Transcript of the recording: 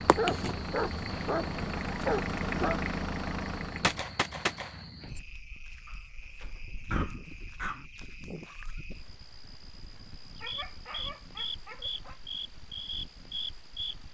(no speech)